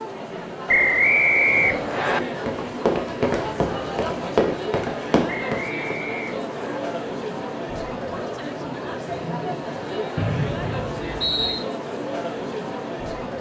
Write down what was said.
(no speech)